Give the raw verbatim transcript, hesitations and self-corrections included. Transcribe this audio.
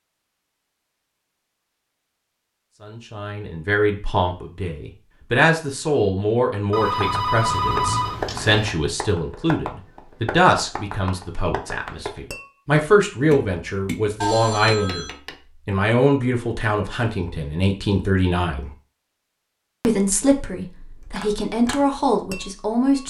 Sunshine and varied pomp of day. But as the soul more and more takes precedence, sensuous still included, the dusk becomes the poet's atmosphere. My first real venture was the Long Islander, in my own beautiful town of Huntington in eighteen thirty-nine. And slippery, that he can enter a hold which is almost